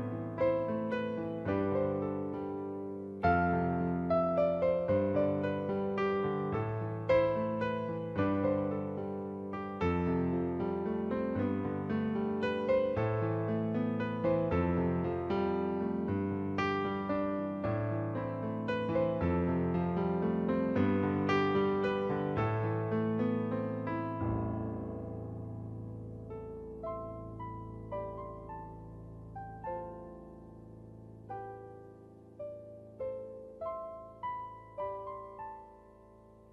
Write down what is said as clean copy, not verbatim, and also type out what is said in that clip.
(no speech)